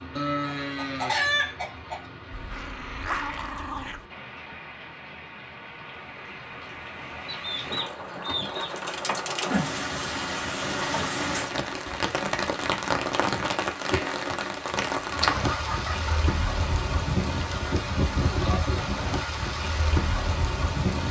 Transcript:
(no speech)